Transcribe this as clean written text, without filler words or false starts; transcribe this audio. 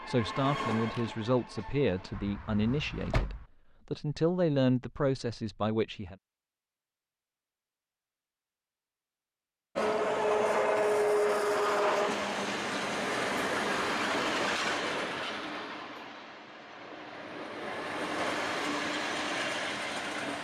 So startling would his results appear to the uninitiated, that until they learned the processes by which he had